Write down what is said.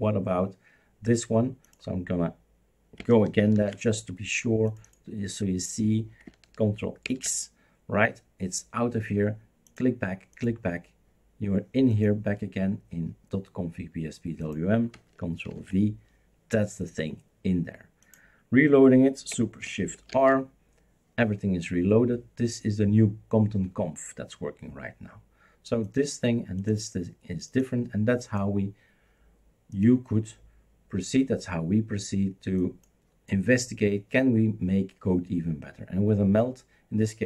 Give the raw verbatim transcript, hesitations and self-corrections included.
what about this one? So I'm gonna go again there just to be sure. So you see Control X, right? It's out of here, click back, click back. You are in here, back again in .config B S P W M, Control V. That's the thing in there. Reloading it, Super Shift R. Everything is reloaded. This is the new Compton Conf that's working right now. So this thing and this, this is different, and that's how we you could proceed. That's how we proceed to investigate, can we make code even better? And with a melt, in this case,